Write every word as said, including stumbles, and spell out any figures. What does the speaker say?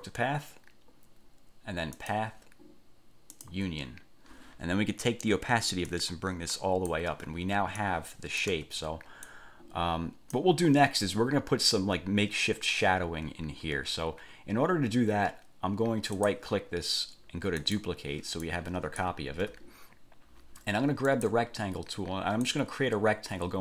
to path, and then path, union. And then we could take the opacity of this and bring this all the way up, and we now have the shape. So um, what we'll do next is we're going to put some like makeshift shadowing in here. So in order to do that, I'm going to right click this and go to duplicate so we have another copy of it. And I'm going to grab the rectangle tool. I'm just going to create a rectangle going